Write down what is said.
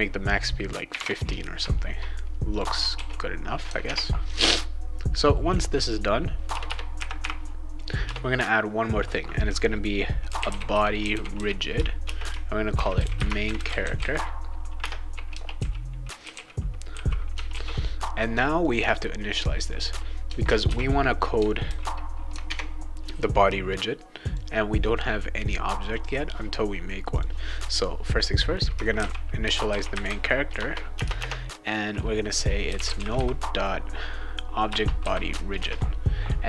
make the max speed like 15 or something. Looks good enough, I guess. So once this is done, we're going to add one more thing, and it's going to be a body rigid. I'm going to call it main character. And now we have to initialize this because we want to code the body rigid, and we don't have any object yet until we make one. So first things first, we're going to initialize the main character, and we're going to say it's node.objectBodyRigid.